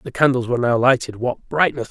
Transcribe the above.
The candles were now lighted. What brightness!